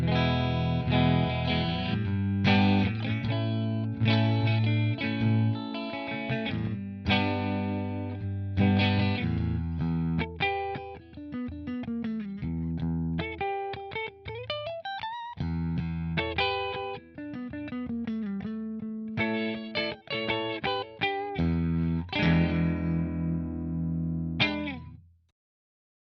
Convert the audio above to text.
(no speech)